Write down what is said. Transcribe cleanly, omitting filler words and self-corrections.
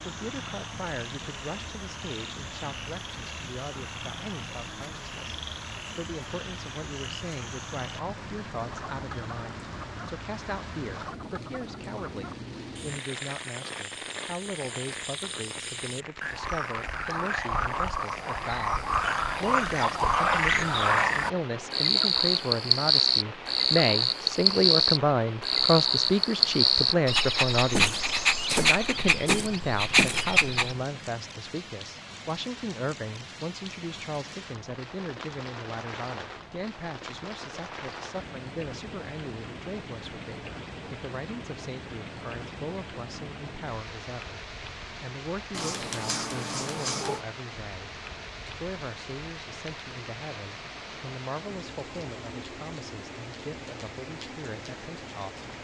If Theodore caught fire, he could rush to the stage and shout directions to the audience without any self-consciousness. For the importance of what you were saying would drive all fear thoughts out of your mind. So cast out fear, for fear is cowardly when it is not mastered. How little those clever Greeks have been able to discover the mercy and justice of God. No one doubts that temperament and nerves and illness and even praiseworthy modesty may, singly or combined, cause the speaker's cheek to blanch before an audience. But neither can anyone doubt that coddling will manifest this weakness. Washington Irving once introduced Charles Dickens at a dinner given in the latter's honor. Dan Patch was more susceptible to suffering than a superannuated dray horse would be. But the writings of St. Luke are as full of blessing and power as ever, and the work he wrote about is more wonderful every day. The joy of our Savior's ascension into heaven, and the marvelous fulfillment of his promises and the gift of the Holy Spirit at Pentecost.